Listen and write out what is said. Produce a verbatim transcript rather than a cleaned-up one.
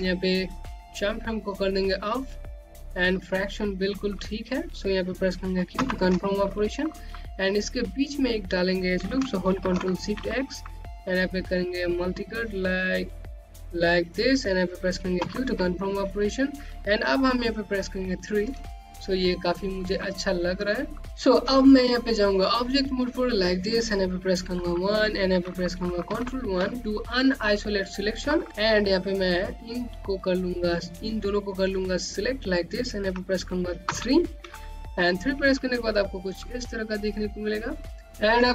यहाँ पे जंप हम को कर देंगे ऑफ एंड फ्रैक्शन बिल्कुल ठीक है। सो यहाँ पे प्रेस करेंगे Q to confirm operation and इसके बीच में एक डालेंगे as loop. So hold control shift x and यहाँ पे करेंगे multi cut like like this and यहाँ पे प्रेस करेंगे Q to confirm operation and अब हम यहाँ पे प्रेस करेंगे थ्री। सो so, ये काफ़ी मुझे अच्छा लग रहा है। सो so, अब मैं यहाँ पे जाऊँगा ऑब्जेक्ट मोड पर लाइक दिस एंड यहाँ पे प्रेस करूँगा वन एंड यहाँ पे प्रेस करूँगा control one two अनआइसोलेट selection and यहाँ पे मैं इन को कर लूँगा इन दोनों को कर लूँगा सिलेक्ट लाइक दिस एंड यहाँ पे प्रेस करूँगा थ्री एंड थ्री प्रेस करने के बाद आपको कुछ इस तरह का देखने को मिलेगा एंड